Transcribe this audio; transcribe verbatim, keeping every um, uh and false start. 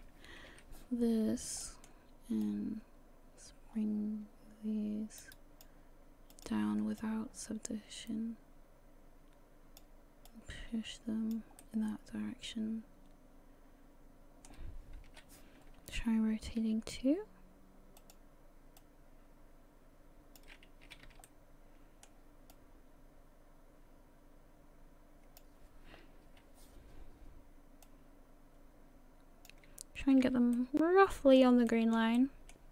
this and bring these down without subdivision. Push them in that direction. Try rotating two. Try and get them roughly on the green line.